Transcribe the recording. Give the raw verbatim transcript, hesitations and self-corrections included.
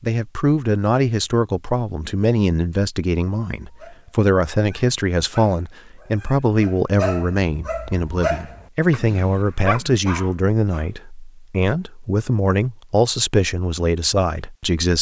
They have proved a knotty historical problem to many an investigating mind, for their authentic history has fallen, and probably will ever remain, in oblivion. Everything, however, passed as usual during the night, and, with the morning, all suspicion was laid aside, which exists